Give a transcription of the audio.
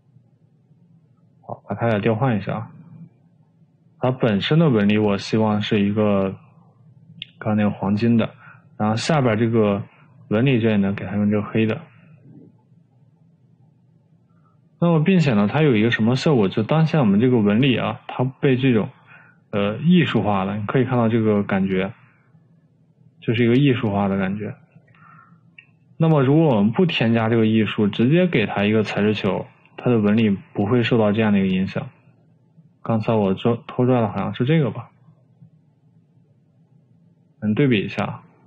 好，把它俩调换一下。它本身的纹理我希望是一个刚刚那个黄金的，然后下边这个纹理这里呢给它用这个黑的。那么并且呢它有一个什么效果，就当下我们这个纹理啊它被这种艺术化了，你可以看到这个感觉就是一个艺术化的感觉。那么如果我们不添加这个艺术，直接给它一个材质球，它的纹理不会受到这样的一个影响。刚才我偷出来的好像是这个吧，对比一下。